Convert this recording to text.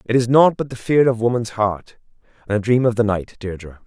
It is naught but the fear of woman's heart, and a dream of the night, Deirdre.